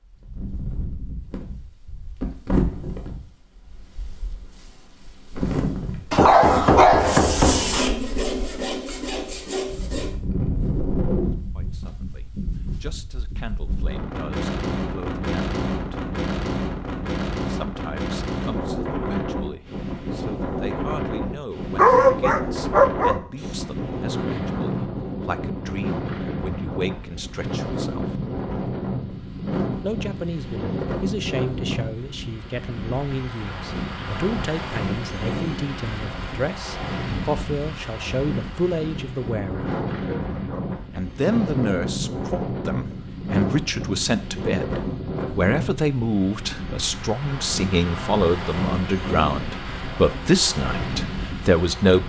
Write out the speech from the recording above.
Quite suddenly, just as a candle flame does although the candle. Sometimes it comes gradually, so that they hardly know when it begins, and leaves them as gradually, like a dream when you wake and stretch yourself. No Japanese woman is ashamed to show that she is getting along in years, but all take pains that every detail of the dress and coiffure shall show the full age of the wearer. And then the nurse caught them, and Richard was sent to bed. Wherever they moved, a strong singing followed them underground. But this night there was no